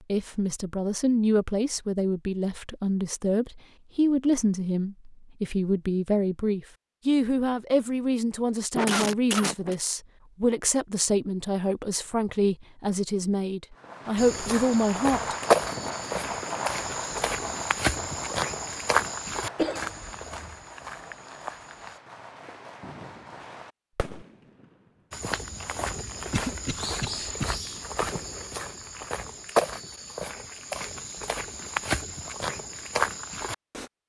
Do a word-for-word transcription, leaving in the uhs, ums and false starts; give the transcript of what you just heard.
If Mister Brotherson knew a place where they would be left undisturbed, he would listen to him, if he would be very brief. You who have every reason to understand my reasons for this will accept the statement, I hope, as frankly as it is made. I hope with all my heart.